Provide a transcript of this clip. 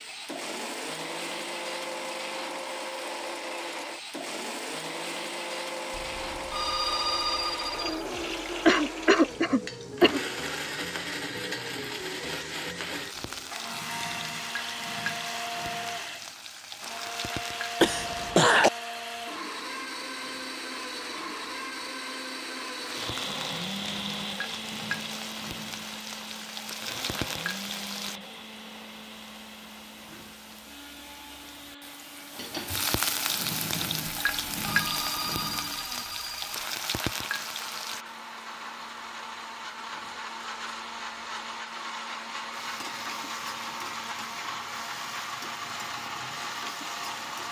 (no speech)